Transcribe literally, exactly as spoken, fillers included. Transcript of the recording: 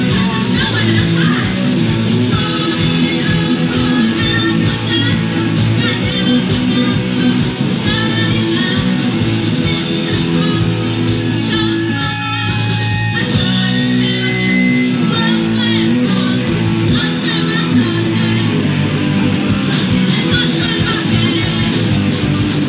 (no speech)